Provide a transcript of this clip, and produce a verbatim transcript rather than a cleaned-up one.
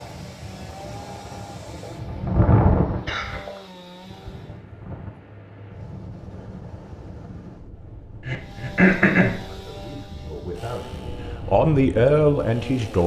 On the Earl and his daughter.